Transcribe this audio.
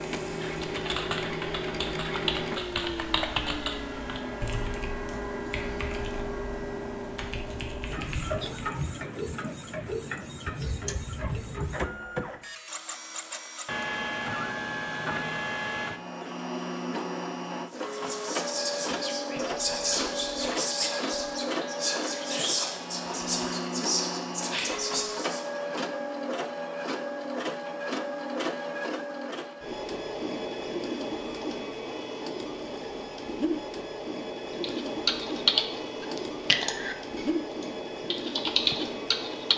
(no speech)